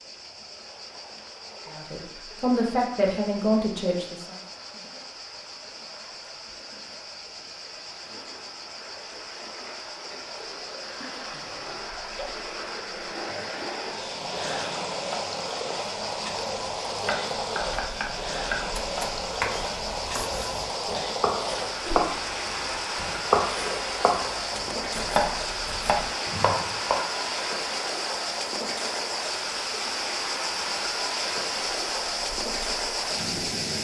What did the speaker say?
From the fact that having gone to church this time,